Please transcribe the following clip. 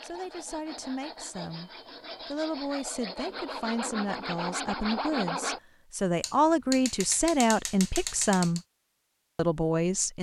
So they decided to make some. The little boys said they could find some nut galls up in the woods. So they all agreed to set out and pick some. Little boys